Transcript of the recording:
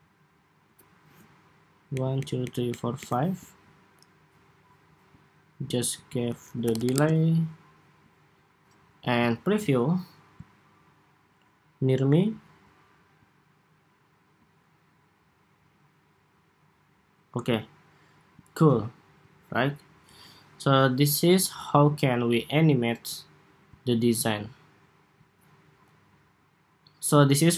1 2 3 4 5. Just give the delay and preview near me. Okay, cool, right? So this is how can we animate the design. So this is